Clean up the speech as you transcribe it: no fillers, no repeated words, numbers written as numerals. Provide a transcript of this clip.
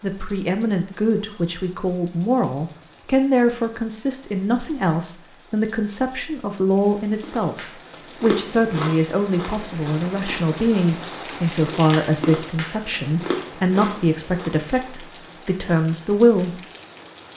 The preeminent good, which we call moral, can therefore consist in nothing else than the conception of law in itself, which certainly is only possible in a rational being, insofar as this conception, and not the expected effect, determines the will.